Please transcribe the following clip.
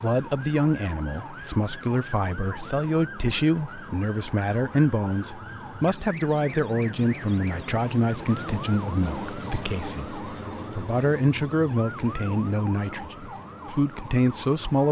Blood of the young animal, its muscular fiber, cellular tissue, nervous matter, and bones must have derived their origin from the nitrogenized constituent of milk, the casein. For butter and sugar of milk contain no nitrogen. Food contains so small a